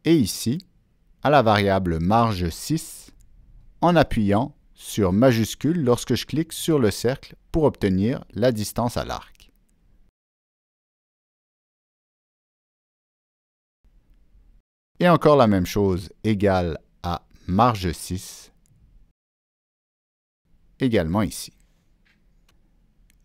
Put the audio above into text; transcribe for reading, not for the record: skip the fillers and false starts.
et ici, à la variable marge 6, en appuyant sur majuscule lorsque je clique sur le cercle pour obtenir la distance à l'arc. Et encore la même chose, égale à marge 6, également ici.